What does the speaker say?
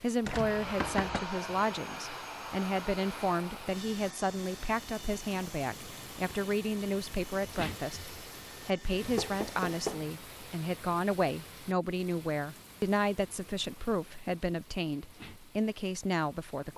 his employer had sent to his lodgings, and had been informed that he had suddenly packed up his handbag after reading the newspaper at breakfast, had paid his rent honestly, and had gone away, nobody knew where. Denied that sufficient proof had been obtained in the case now before the